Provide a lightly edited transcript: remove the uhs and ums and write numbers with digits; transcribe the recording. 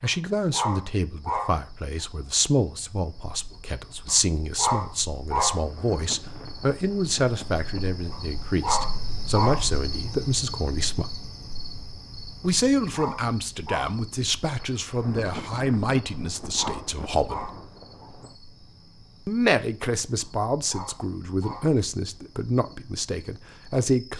As she glanced from the table with the fireplace, where the smallest of all possible kettles was singing a small song in a small voice, her inward satisfaction evidently increased, so much so indeed that Mrs. Cornby smiled. "We sailed from Amsterdam with dispatches from their High Mightiness the States of Holland." "Merry Christmas, Bob," said Scrooge, with an earnestness that could not be mistaken, as he